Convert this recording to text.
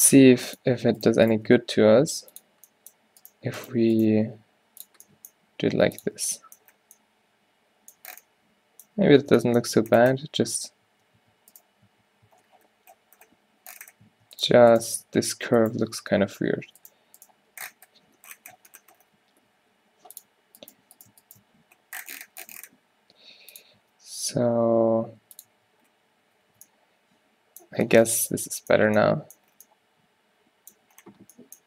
see if it does any good to us if we do it like this. Maybe it doesn't look so bad, just this curve looks kind of weird. So I guess this is better now.